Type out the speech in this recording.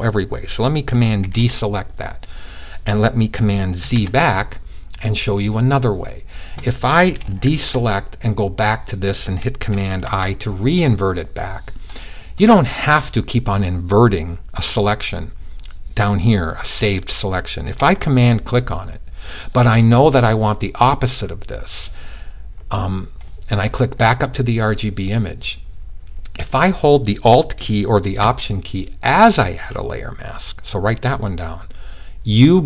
every way. So let me Command deselect that, and let me Command Z back and show you another way. If I deselect and go back to this and hit Command I to re-invert it back, you don't have to keep on inverting a selection down here, a saved selection. If I Command click on it, but I know that I want the opposite of this, and I click back up to the RGB image, if I hold the Alt key or the Option key as I add a layer mask, so write that one down, you